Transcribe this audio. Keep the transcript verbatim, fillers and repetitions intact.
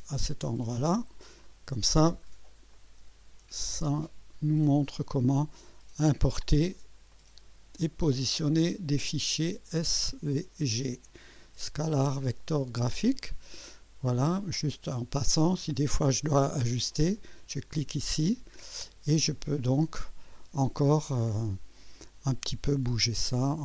à cet endroit-là. Comme ça, ça nous montre comment importer et positionner des fichiers S V G, Scalar Vector Graphique. Voilà, juste en passant, si des fois je dois ajuster, je clique ici et je peux donc encore euh, un petit peu bouger ça